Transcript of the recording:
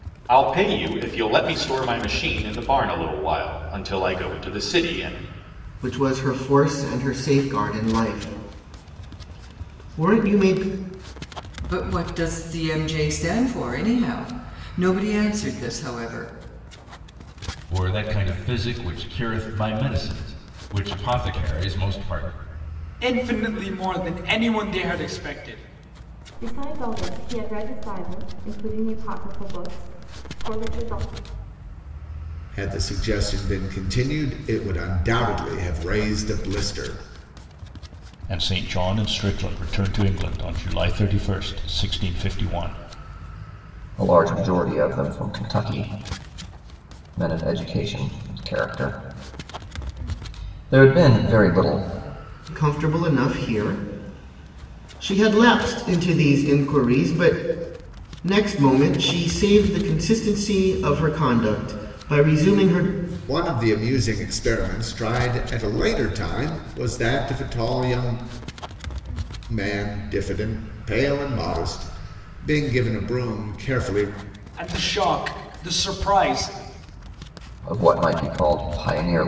I'll pay you if you'll let me store my machine in the barn a little while, until I go into the city and... Which was her force and her safeguard in life. Weren't you made... But what does the MJ stand for, anyhow? Nobody answered this, however. For that kind of physic which cureth by medicines, which apothecaries most part. Infinitely more than anyone there had expected. Besides all this, he had read his Bible, including the apocryphal books, for which results. Had the suggestion been continued, it would undoubtedly have raised a blister. And St. John and Strickland returned to England on July 31st, 1651. A large majority of them from Kentucky, men of education and character. There had been very little. Comfortable enough here. She had lapsed into these inquiries, but next moment she saved the consistency of her conduct by resuming her... One of the amusing experiments tried at a later time was that of a tall young man, diffident, pale and modest, being given a broom carefully... And the shock, the surprise... of what might be called pioneer